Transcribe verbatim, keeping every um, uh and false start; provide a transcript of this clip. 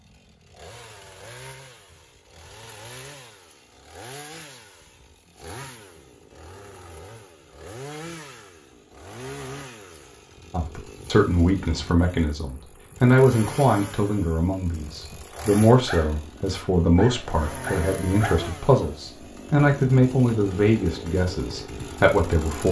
certain weakness for mechanism, and I was inclined to linger among these, the more so as for the most part I had the interest of puzzles, and I could make only the vaguest guesses at what they were for.